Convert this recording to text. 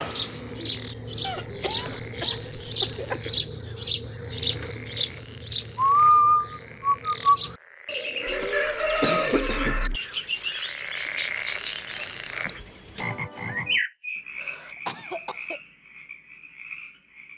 (no speech)